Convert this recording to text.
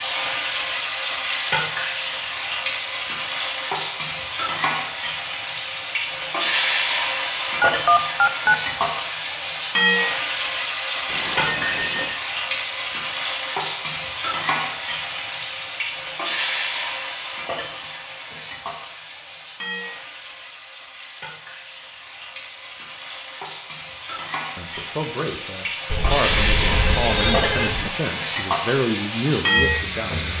So great that the car can make it calm and almost finish descent because it's barely nearly lifted down.